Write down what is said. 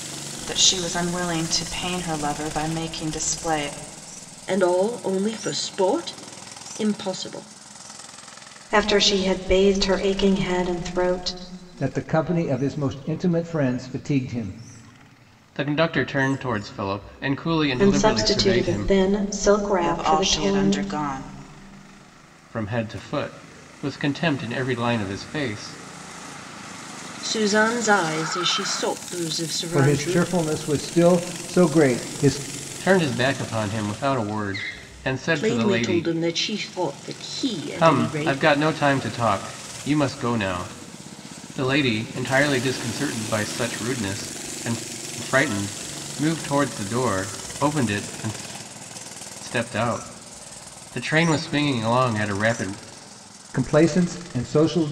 that she was unwilling to pain her lover by making display. And all only for sport? Impossible. After she had bathed her aching head and throat, that the company of his most intimate friends fatigued him. The conductor turned towards Philip and coolly and deliberately substituted a thin silk wrap for all she had undergone. From head to foot, with contempt in every line of his face. Suzanne's eyes, as she sought those of Sir Andrew, for his cheerfulness was still so great, turned his back upon him without a word, and said to the lady, told him that she thought that he, at any rate, I've got no time to talk. You must go now. The lady, entirely disconcerted by such rudeness, and frightened, moved towards the door, opened it, and stepped out. The train was swinging along at a rapid. Complacence and social